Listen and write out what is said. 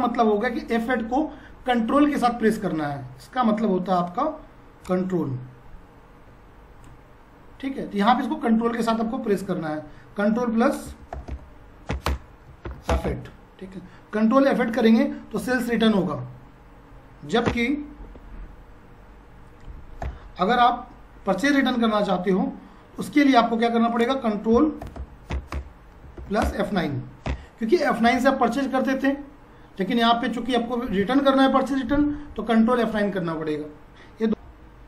मतलब होगा कि F8 को कंट्रोल के साथ प्रेस करना है, इसका मतलब होता है आपका कंट्रोल। ठीक है, तो यहां पे इसको कंट्रोल के साथ आपको प्रेस करना है, कंट्रोल प्लस F8। ठीक है, कंट्रोल F8 करेंगे तो सेल्स रिटर्न होगा, जबकि अगर आप परचेज रिटर्न करना चाहते हो उसके लिए आपको क्या करना पड़ेगा, कंट्रोल प्लस F9, क्योंकि F9 से आप परचेज करते थे, लेकिन यहाँ पे चूंकि आपको रिटर्न करना है परचेज रिटर्न, तो कंट्रोल F9 करना पड़ेगा।